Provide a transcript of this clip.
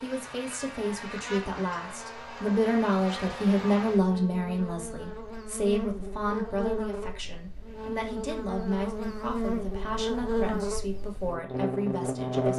He was face to face with the truth at last, the bitter knowledge that he had never loved Marion Leslie, save with a fond brotherly affection, and that he did love Magdalen Crawford with a passion that threatened to sweep before it every vestige of his